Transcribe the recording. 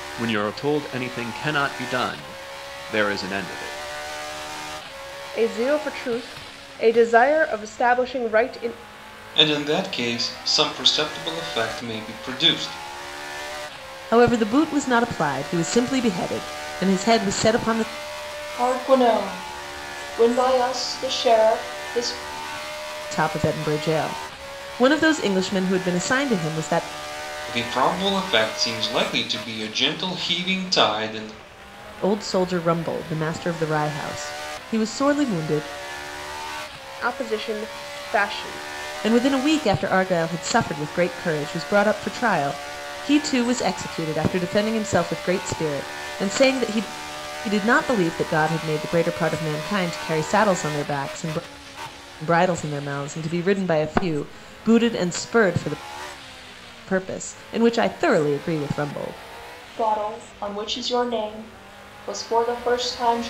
When you are told anything cannot be done, there is an end of it. A zeal for truth, a desire of establishing right in... And in that case, some perceptible effect may be produced. However, the boot was not applied, he was simply beheaded, and his head was set upon the... Hardquanonne, when by us, the sheriff, this... top of Edinburgh jail. One of those Englishmen who had been assigned to him was that... The probable effect seems likely to be a gentle heaving tide and... Old soldier Rumbold, the master of the Rye House. He was sorely wounded. Opposition, fashion. And within a week after Argyle had suffered with great courage, was brought up for trial. He too was executed after defending himself with great spirit, and saying that he did not believe that God had made the greater part of mankind to carry saddles on their backs and bridles in their mouths, and to be ridden by a few, booted and spurred for the purpose, in which I thoroughly agree with Rumbold. Bottles, on which is your name, was for the first time